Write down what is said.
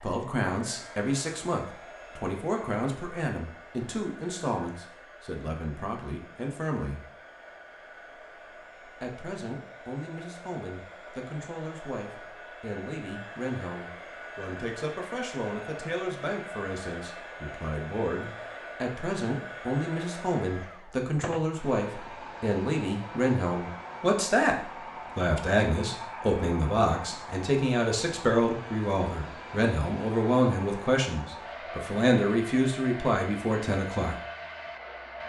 12 crowns every 6 months, 24 crowns per annum, in 2 installments, said Levin promptly and firmly. At present, only Mrs. Holman, the controller's wife, and Lady Renholm. One takes up a fresh loan at the Taylor's Bank, for instance, replied Ward. At present, only Mrs. Holman, the controller's wife, and Lady Renholm. What's that? Laughed Agnes, opening the box and taking out a 6-barreled revolver. Renholm overwhelmed him with questions, but Philander refused to reply before 10 o'clock.